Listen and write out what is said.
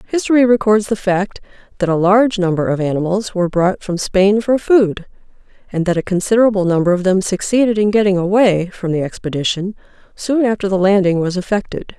History records the fact that a large number of animals were brought from Spain for food, and that a considerable number of them succeeded in getting away from the expedition soon after the landing was effected.